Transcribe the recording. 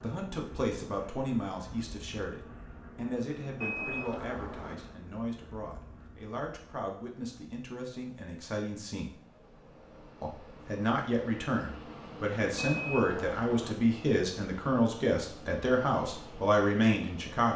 The hunt took place about 20 miles east of Sheridan, and as it had been pretty well advertised and noised abroad, a large crowd witnessed the interesting and exciting scene. Had not yet returned, but had sent word that I was to be his and the Colonel's guest at their house while I remained in Chicago.